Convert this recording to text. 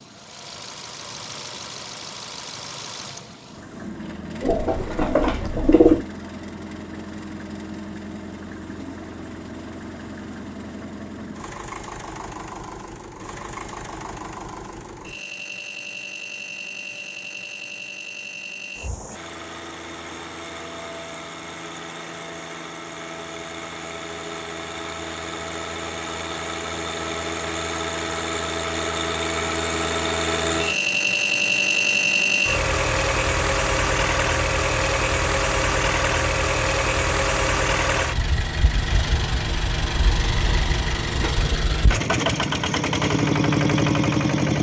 (no speech)